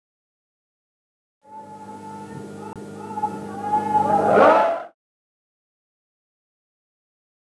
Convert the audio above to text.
(no speech)